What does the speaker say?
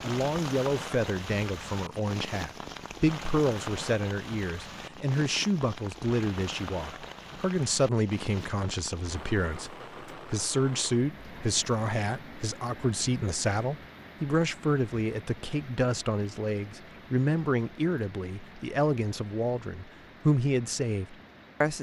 A long yellow feather dangled from her orange hat. Big pearls were set in her ears, and her shoe buckles glittered as she walked. Hargan suddenly became conscious of his appearance. His serge suit, his straw hat, his awkward seat in the saddle. He brushed furtively at the caked dust on his legs, remembering irritably the elegance of Waldron, whom he had saved.